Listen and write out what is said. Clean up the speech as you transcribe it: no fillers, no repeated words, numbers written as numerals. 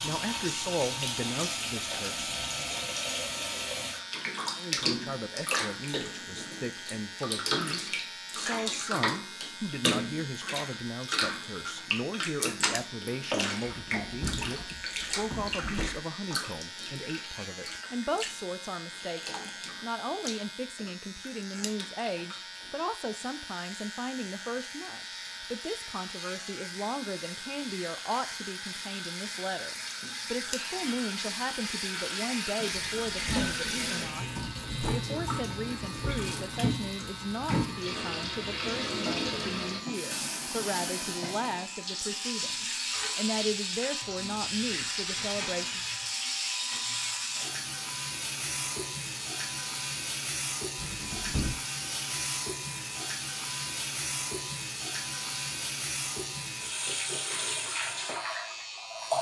Now, after Saul had denounced this curse, from the tribe of Ephraim, which was thick and full of thieves, Saul's son, who did not hear his father denounce that curse, nor hear of the approbation the multitude gave to it, broke off a piece of a honeycomb and ate part of it. And both sorts are mistaken, not only in fixing and computing the moon's age, but also sometimes in finding the first month. But this controversy is longer than can be or ought to be contained in this letter. But if the full moon shall happen to be but one day before the time of the equinox, the aforesaid reason proves that such moon is not to be assigned to the first month of the new year, but rather to the last of the preceding, and that it is therefore not meet for the celebration.